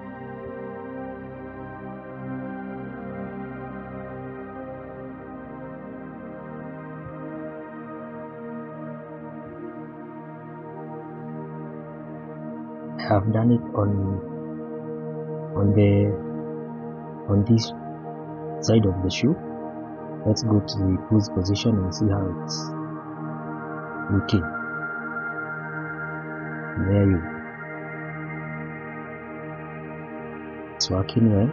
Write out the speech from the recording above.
Have done it on this side of the shoe. Let's go to the pose position and see how it's looking. There you go. It's working well.